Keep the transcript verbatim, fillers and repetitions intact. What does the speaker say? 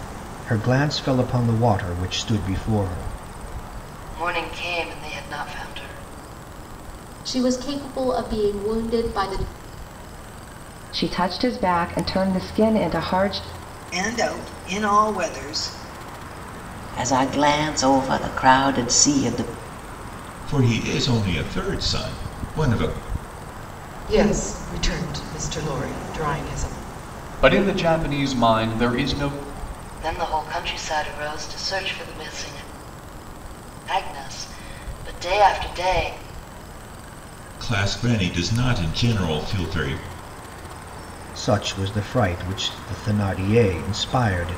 Her glance fell upon the water which stood before her. Morning came and they had not found her. She was capable of being wounded by the... She touched his back and turned the skin into hard... And out, in all weathers. As I glance over the crowded sea of the... For he is only a third son, one of a... Yes, returned Mister Lorry, drying his own. But in the Japanese mind, there is no... Then the whole countryside arose to search for the missing Agnes, but day after day... Class Granny does not in general feel very... Such was the fright which the Thénardier inspired